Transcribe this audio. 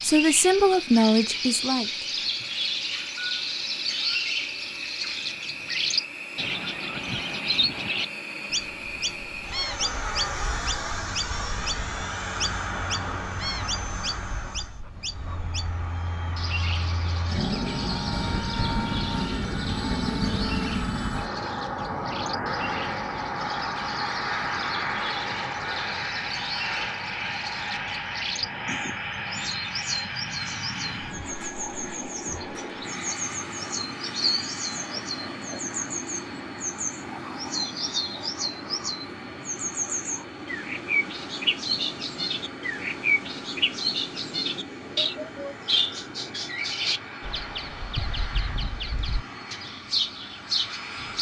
So the symbol of knowledge is light.